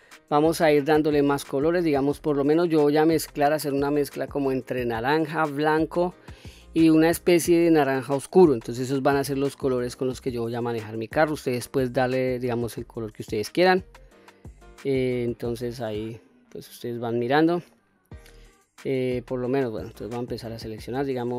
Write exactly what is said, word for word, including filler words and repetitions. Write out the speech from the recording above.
Vamos a ir dándole más colores, digamos, por lo menos yo voy a mezclar, hacer una mezcla como entre naranja, blanco y una especie de naranja oscuro. Entonces esos van a ser los colores con los que yo voy a manejar mi carro. Ustedes pueden darle, digamos, el color que ustedes quieran. Eh, entonces ahí pues ustedes van mirando. Eh, por lo menos, bueno, entonces voy a empezar a seleccionar, digamos,